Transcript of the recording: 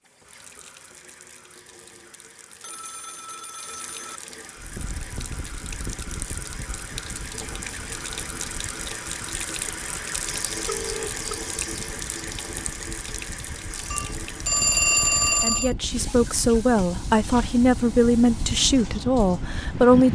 And yet she spoke so well, I thought he never really meant to shoot at all, but only